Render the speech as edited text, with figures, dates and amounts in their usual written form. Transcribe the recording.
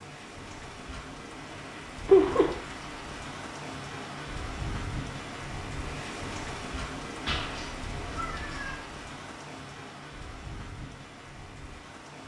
(no speech)